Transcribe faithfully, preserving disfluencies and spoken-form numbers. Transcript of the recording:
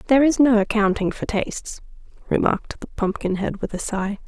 "There is no accounting for tastes," remarked the Pumpkinhead with a sigh.